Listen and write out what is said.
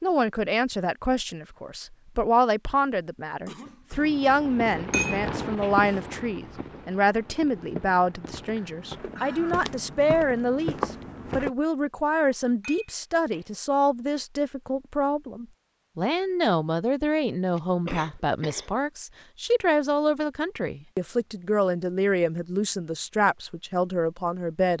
No one could answer that question, of course, but while they pondered the matter, 3 young men advanced from the line of trees, and rather timidly bowed to the strangers. "I do not despair in the least, but it will require some deep study to solve this difficult problem." "Land, no, mother, there ain't no home path about Miss Parks. She drives all over the country." The afflicted girl in delirium had loosened the straps which held her upon her bed.